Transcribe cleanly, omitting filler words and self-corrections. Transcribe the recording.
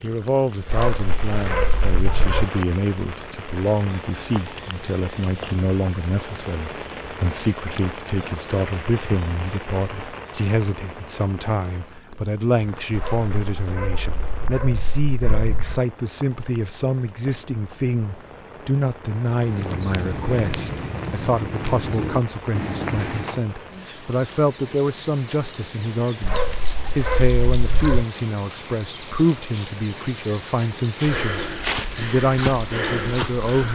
He revolves 1,000 plans by which he should be enabled to prolong deceit until it might be no longer necessary, and secretly to take his daughter with him when he departed. She hesitated some time, but at length she formed her determination. "Let me see that I excite the sympathy of some existing thing. Do not deny me my request." I thought of the possible consequences of my consent, but I felt that there was some justice in his argument. His tale and the feelings he now expressed proved him to be a creature of fine sensations, and did I not, as his maker, owe